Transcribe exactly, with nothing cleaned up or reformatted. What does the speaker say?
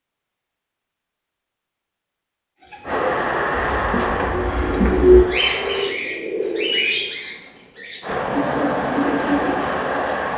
(no speech)